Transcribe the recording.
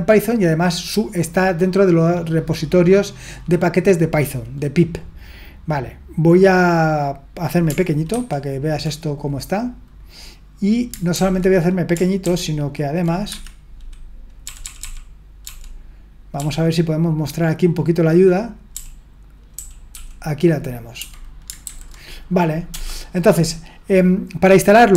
Python y además está dentro de los repositorios de paquetes de Python, de pip. Vale, voy a hacerme pequeñito para que veas esto cómo está. Y no solamente voy a hacerme pequeñito, sino que además vamos a ver si podemos mostrar aquí un poquito la ayuda. Aquí la tenemos. Vale, entonces para instalarlo